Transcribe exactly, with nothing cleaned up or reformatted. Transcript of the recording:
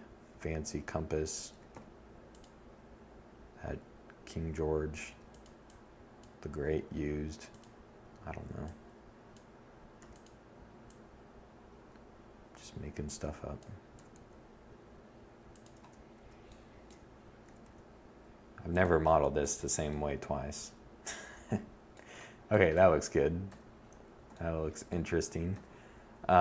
fancy compass that King George the Great used. I don't know. Just making stuff up. I've never modeled this the same way twice. Okay, that looks good. That looks interesting.